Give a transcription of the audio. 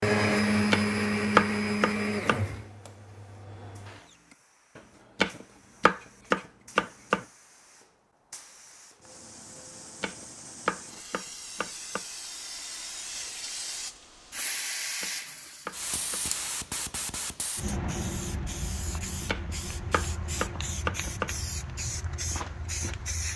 (no speech)